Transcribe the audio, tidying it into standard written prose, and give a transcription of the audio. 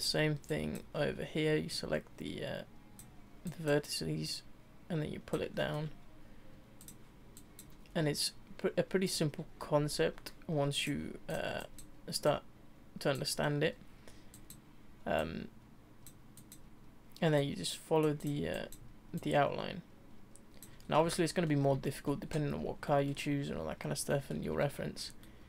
Same thing over here, you select the vertices and then you pull it down, and it's a pretty simple concept once you start to understand it, and then you just follow the outline. Now obviously it's going to be more difficult depending on what car you choose and all that kind of stuff and your reference,